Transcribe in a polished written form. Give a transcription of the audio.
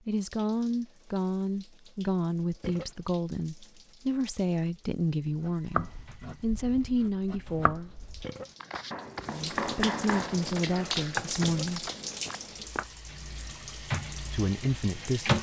It is gone, gone, gone with Thebes the Golden. Never say I didn't give you warning. In 1794, but it's not in Philadelphia this morning. To an infinite distance.